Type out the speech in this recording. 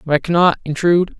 But I cannot intrude.